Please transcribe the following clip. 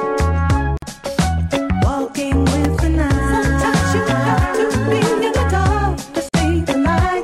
(no speech)